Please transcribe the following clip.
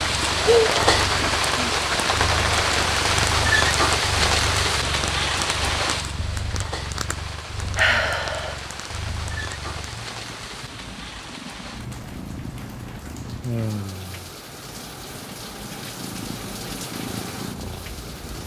(no speech)